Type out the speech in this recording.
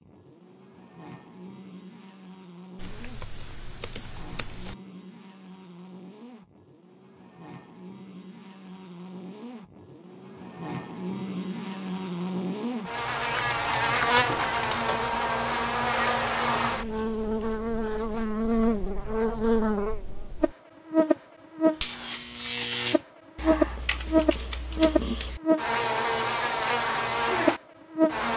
(no speech)